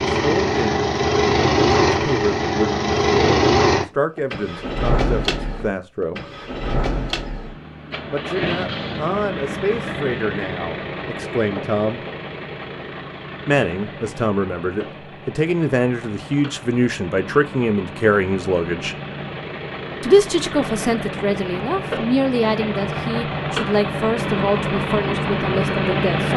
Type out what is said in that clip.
with stark evidence of Tom's efforts with Astro. But you're not on a space freighter now, exclaimed Tom. Manning, as Tom remembered it, had taken advantage of the huge Venusian by tricking him into carrying his luggage. To this Chichikov assented readily enough, merely adding that he should like first of all to be furnished with a list of the dead